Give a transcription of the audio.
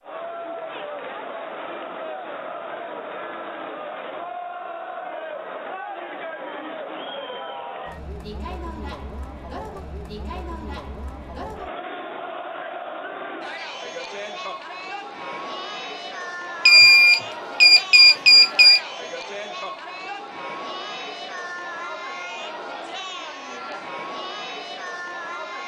(no speech)